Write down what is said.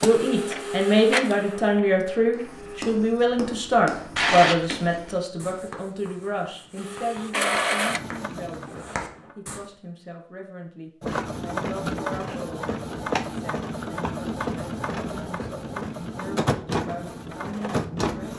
We'll eat, and maybe by the time we are through, she'll be willing to start. Father De Smet tossed the bucket onto the grass. Instead, he crossed himself reverently.